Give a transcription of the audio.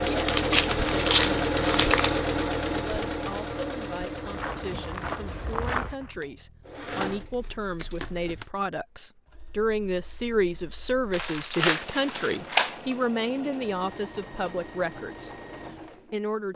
Let us also invite competition from foreign countries on equal terms with native products. During this series of services to his country, he remained in the Office of Public Records. In order